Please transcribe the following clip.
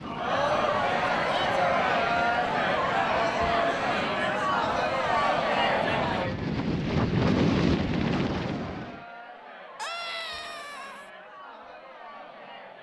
(no speech)